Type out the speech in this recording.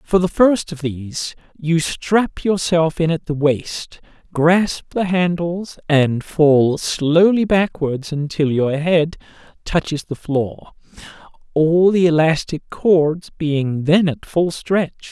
For the first of these, you strap yourself in at the waist, grasp the handles, and fall slowly backwards until your head touches the floor, all the elastic cords being then at full stretch.